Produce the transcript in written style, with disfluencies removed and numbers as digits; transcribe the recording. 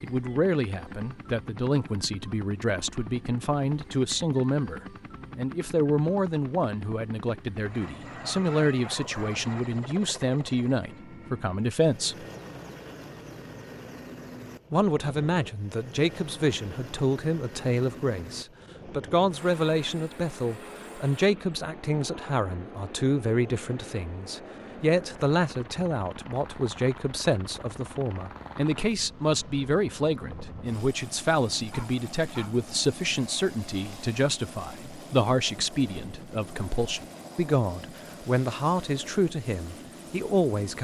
It would rarely happen that the delinquency to be redressed would be confined to a single member, and if there were more than one who had neglected their duty, similarity of situation would induce them to unite for common defense. One would have imagined that Jacob's vision had told him a tale of grace, but God's revelation at Bethel and Jacob's actings at Haran are two very different things. Yet the latter tell out what was Jacob's sense of the former. And the case must be very flagrant, in which its fallacy could be detected with sufficient certainty to justify the harsh expedient of compulsion. Be God, when the heart is true to him, he always